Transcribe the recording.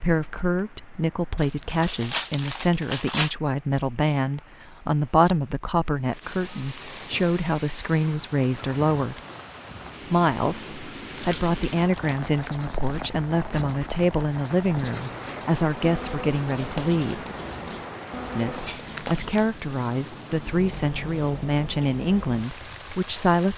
pair of curved, nickel-plated catches in the center of the inch-wide metal band on the bottom of the copper net curtain showed how the screen was raised or lowered. Miles had brought the anagrams in from the porch and left them on a table in the living room as our guests were getting ready to leave. This, as characterized the 3-century-old mansion in England which Silas